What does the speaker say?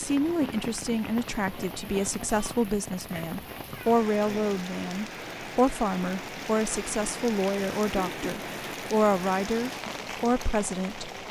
seemingly interesting and attractive to be a successful businessman, or railroad man, or farmer, or a successful lawyer or doctor, or a writer, or a president,